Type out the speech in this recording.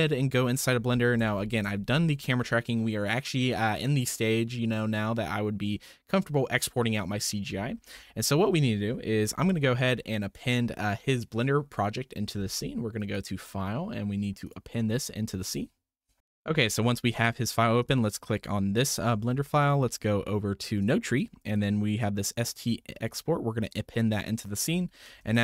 and go inside of Blender. Now, again, I've done the camera tracking. We are actually in the stage, you know, now that I would be comfortable exporting out my CGI. And so what we need to do is I'm going to go ahead and append his Blender project into the scene. We're going to go to File, and we need to append this into the scene. Okay, so once we have his file open, let's click on this Blender file. Let's go over to Node Tree, and then we have this ST export. We're going to append that into the scene. And now